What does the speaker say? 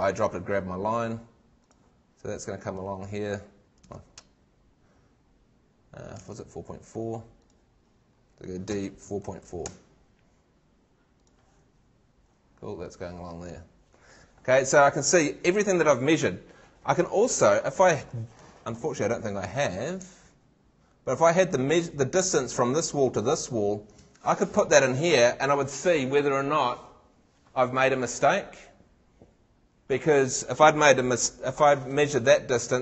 I drop it, grab my line. So that's going to come along here. Was it 4.4? So go deep, 4.4. Cool, that's going along there. Okay, so I can see everything that I've measured. I can also, unfortunately I don't think I have, but if I had the distance from this wall to this wall, I could put that in here and I would see whether or not I've made a mistake. Because if I'd measured that distance,